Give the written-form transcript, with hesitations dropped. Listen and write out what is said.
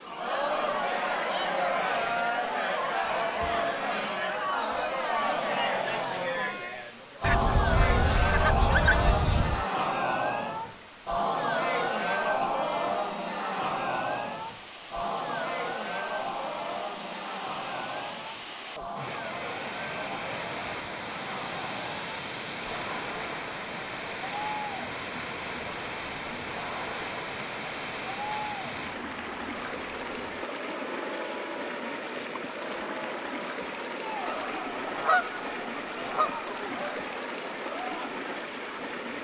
(no speech)